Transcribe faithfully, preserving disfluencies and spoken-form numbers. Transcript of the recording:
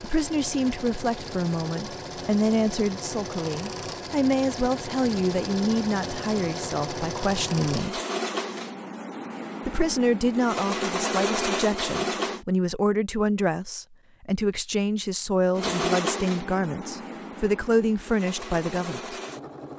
The prisoner seemed to reflect for a moment, and then answered sulkily, "I may as well tell you that you need not tire yourself by questioning me." The prisoner did not offer the slightest objection when he was ordered to undress, and to exchange his soiled and blood-stained garments for the clothing furnished by the government.